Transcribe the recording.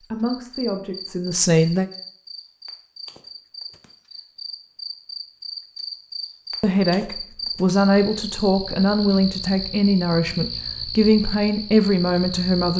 Amongst the objects in the scene, the headache was unable to talk and unwilling to take any nourishment, giving pain every moment to her mother